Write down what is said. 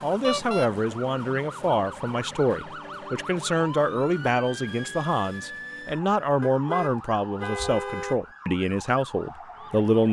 All this, however, is wandering afar from my story, which concerns our early battles against the Hans, and not our more modern problems of self-control in his household. The little